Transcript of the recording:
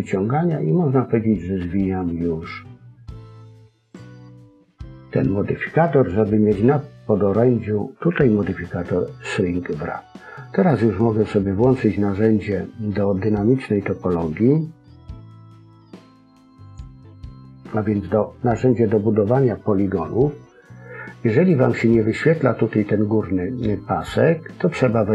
wyciągania i można powiedzieć, że zwijam już ten modyfikator, żeby mieć na podorędziu tutaj modyfikator Shrink Wrap. Teraz już mogę sobie włączyć narzędzie do dynamicznej topologii, a więc narzędzie do budowania poligonów. Jeżeli Wam się nie wyświetla tutaj ten górny pasek, to trzeba